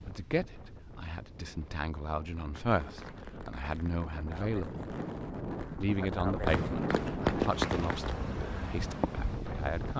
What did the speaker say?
but to get it I had to disentangle Algernon first, and I had no hand available. Leaving it on the pavement, I clutched the lobster hook and hastily packed away. I had